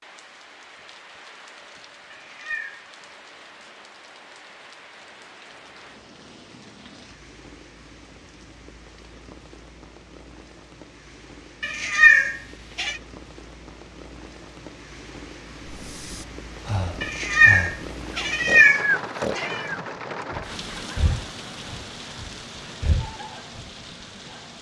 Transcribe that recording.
(no speech)